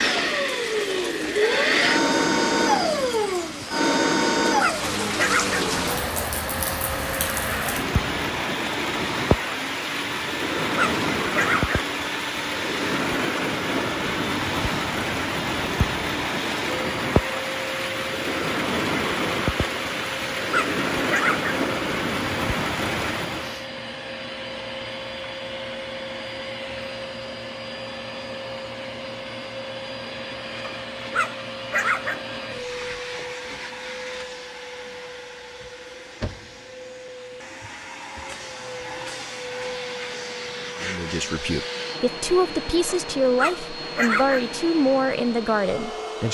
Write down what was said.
Disrepute. Give 2 of the pieces to your wife, and bury 2 more in the garden.